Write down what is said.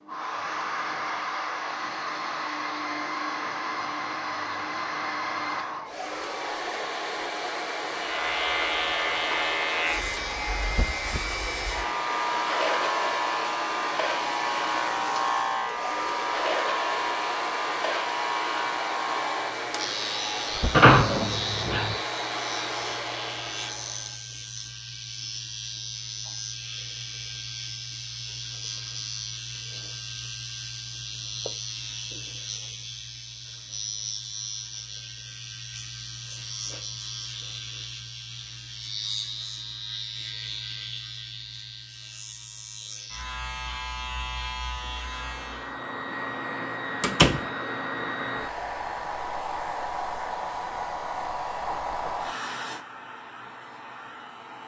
(no speech)